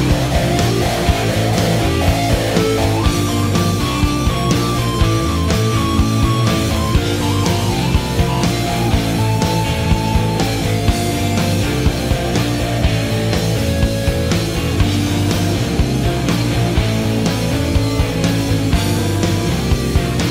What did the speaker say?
(no speech)